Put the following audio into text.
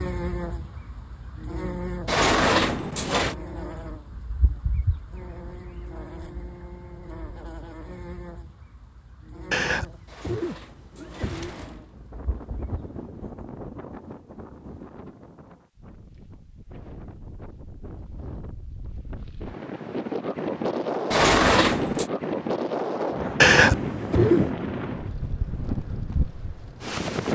(no speech)